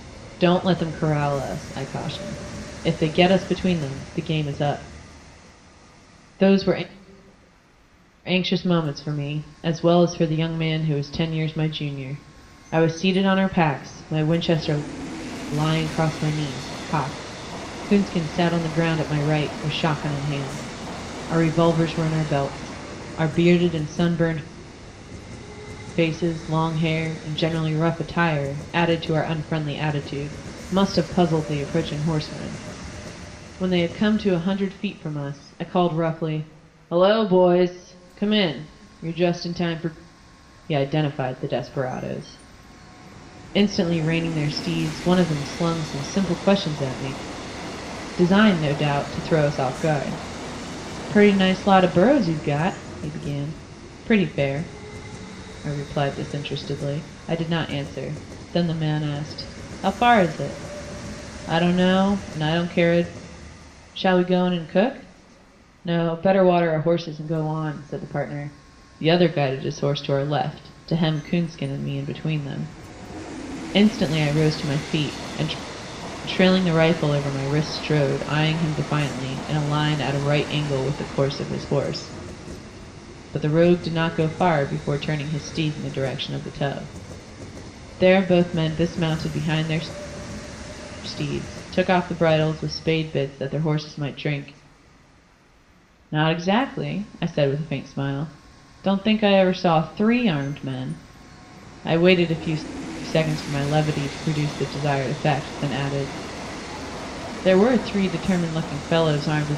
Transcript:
Don't let them corral us, I caution. If they get us between them, the game is up. Those were anxious moments for me, as well as for the young man who was 10 years my junior. I was seated on our packs, my Winchester lying across my knees, cocked. Coonskin sat on the ground at my right, with shotgun in hand. Our revolvers were in our belts. Our bearded and sunburned faces, long hair, and generally rough attire added to our unfriendly attitude, must have puzzled the approaching horsemen. When they had come to 100 feet from us, I called roughly, "Hello, boys. Come in. You're just in time for..." He identified the desperados. Instantly reining their steeds, one of them slung some simple questions at me, designed, no doubt, to throw us off guard. "Pretty nice lot of burros you've got," he began. "Pretty fair," I replied disinterestedly. I did not answer. Then the man asked, "How far is it?" "I don't know, and I don't care. Shall we go in and cook?" "No, better water our horses and go on," said the partner. The other guided his horse to our left, to hem Coonskin and me in between them. Instantly I rose to my feet, and trailing the rifle over my wrist strode, eyeing him defiantly, in a line at a right angle with the course of his horse. But the rogue did not go far before turning his steed in the direction of the tub. There both men dismounted behind their steeds, took off the bridles with spade bits that their horses might drink. "Not exactly," I said with a faint smile. "Don't think I ever saw 3 armed men." I waited a few seconds for my levity to produce the desired effect, then added, "There were 3 determined-looking fellows armed with